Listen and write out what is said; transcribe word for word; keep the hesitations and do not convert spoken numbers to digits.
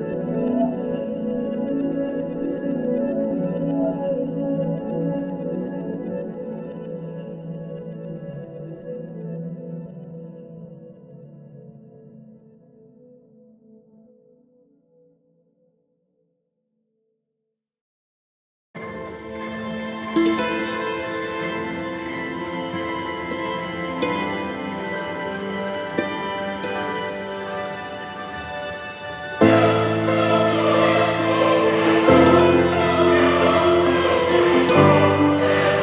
(no speech)